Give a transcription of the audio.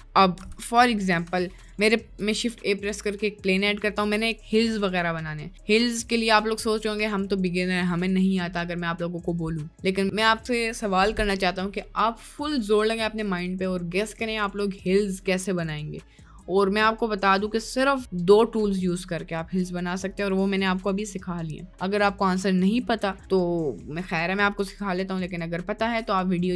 अब for example मैं shift ए press करके एक प्लेन ऐड करता हूँ। मैंने एक हिल्स वगैरह बनाने हैं। हिल्स के लिए आप लोग सोच रहे होंगे हम तो बिगिनर हैं, हमें नहीं आता अगर मैं आप लोगों को बोलूँ। लेकिन मैं आपसे सवाल करना चाहता हूँ कि आप फुल जोर लगाएं अपने माइंड पे और गेस करें आप लोग हिल्स कैसे बनाएंगे। और मैं आपको बता दूं कि सिर्फ 2 टूल्स यूज़ करके आप हिल्स बना सकते हैं और वो मैंने आपको अभी सिखा लिए। अगर आपको आंसर नहीं पता तो खैर है मैं आपको सिखा लेता हूँ, लेकिन अगर पता है तो आप वीडियो